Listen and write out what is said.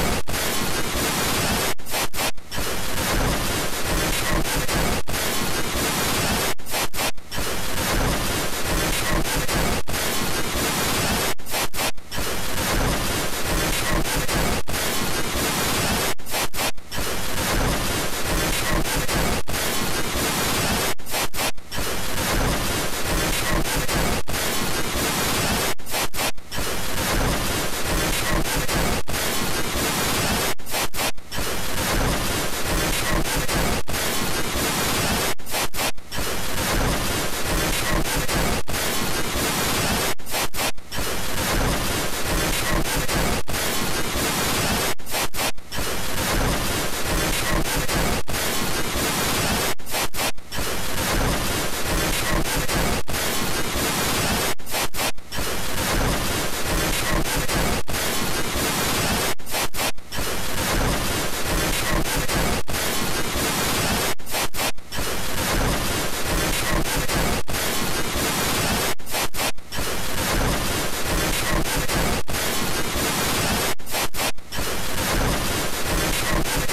(no speech)